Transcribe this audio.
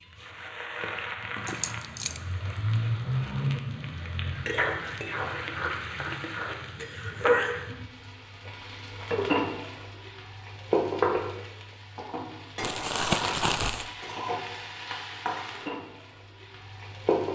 (no speech)